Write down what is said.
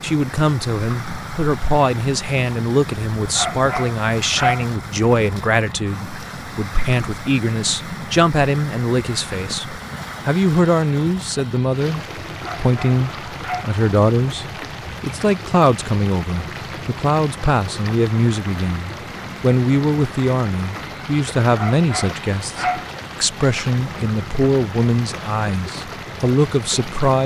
She would come to him, put her paw in his hand and look at him with sparkling eyes shining with joy and gratitude, would pant with eagerness, jump at him, and lick his face. "Have you heard our news?" said the mother, pointing at her daughters. "It's like clouds coming over. The clouds pass and we have music again. When we were with the army, we used to have many such guests." Expression in the poor woman's eyes, a look of surprise